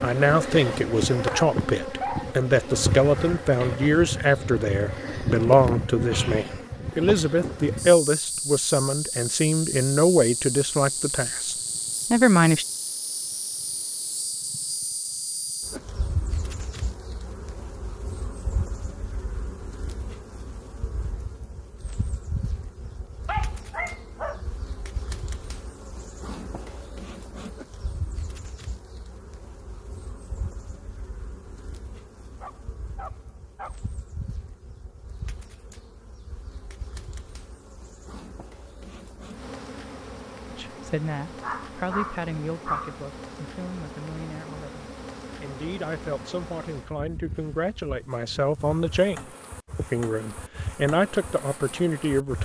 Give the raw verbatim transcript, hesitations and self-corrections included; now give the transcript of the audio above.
I now think it was in the chalk pit, and that the skeleton found years after there belonged to this man. Elizabeth, the eldest, was summoned and seemed in no way to dislike the task. Never mind if she... said Nat, proudly patting the old pocketbook and feeling like a millionaire already. Indeed, I felt somewhat inclined to congratulate myself on the change in the room, and I took the opportunity of